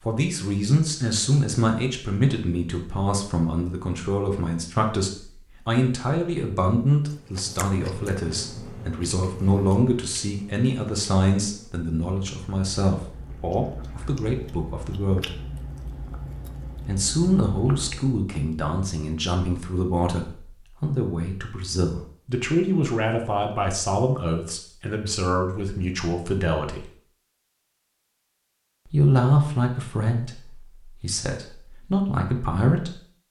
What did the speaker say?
For these reasons, as soon as my age permitted me to pass from under the control of my instructors, I entirely abandoned the study of letters and resolved no longer to seek any other science than the knowledge of myself or of the great book of the world. And soon a whole school came dancing and jumping through the water on their way to Brazil. The treaty was ratified by solemn oaths and observed with mutual fidelity. "You laugh like a friend," he said, "not like a pirate.